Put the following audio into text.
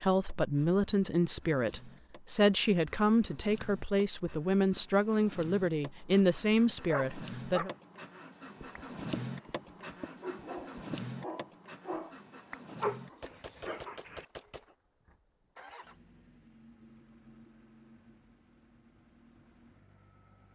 health but militant in spirit, said she had come to take her place with the women struggling for liberty in the same spirit that